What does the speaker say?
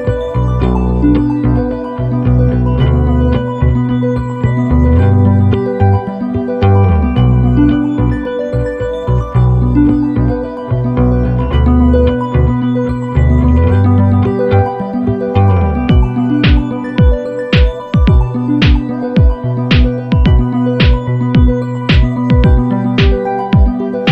(no speech)